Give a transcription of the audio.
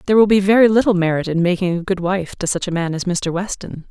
There will be very little merit in making a good wife to such a man as Mr. Weston.